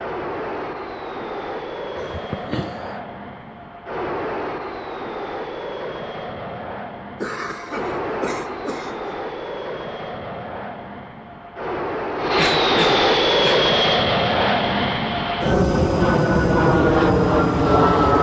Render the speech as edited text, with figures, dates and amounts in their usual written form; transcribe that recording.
(no speech)